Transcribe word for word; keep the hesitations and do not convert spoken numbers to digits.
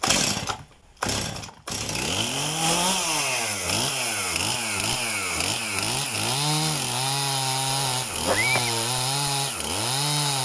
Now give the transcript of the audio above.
(no speech)